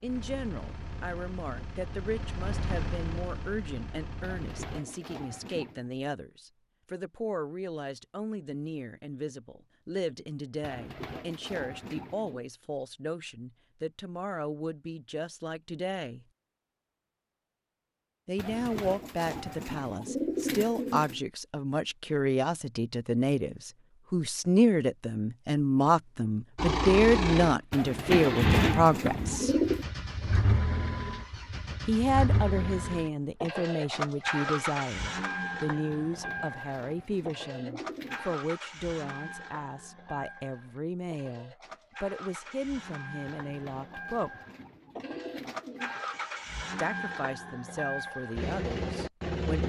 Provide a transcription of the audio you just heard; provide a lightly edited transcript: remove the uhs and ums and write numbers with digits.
In general, I remark that the rich must have been more urgent and earnest in seeking escape than the others, for the poor realized only the near and visible, lived in today, and cherished the always false notion that tomorrow would be just like today. They now walked back to the palace, still objects of much curiosity to the natives, who sneered at them and mocked them, but dared not interfere with their progress. He had under his hand the information which he desired, the news of Harry Feversham, for which Durrance asked by every mail, but it was hidden from him in a locked book. Sacrificed themselves for the others, when